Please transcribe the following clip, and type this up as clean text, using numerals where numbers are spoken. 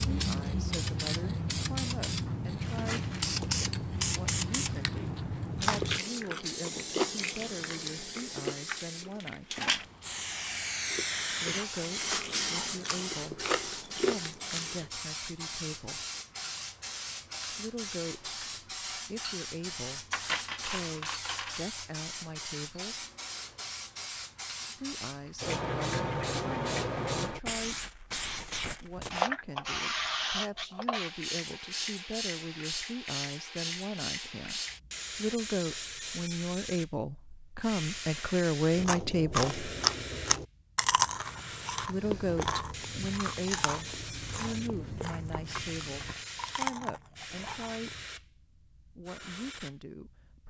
"I," said the mother, "climb up and try what you can do. Perhaps you will be able to see better with your 3 eyes than One Eye can." "Little goat, if you're able, come and deck my pretty table. Little goat, if you're able, pray deck out my table." "3 Eyes," said the mother, "climb up and try what you can do. Perhaps you will be able to see better with your 3 eyes than One Eye can." "Little goat, when you're able, come and clear away my table." "Little goat, when you're able, remove my nice table. Climb up and try what you can do.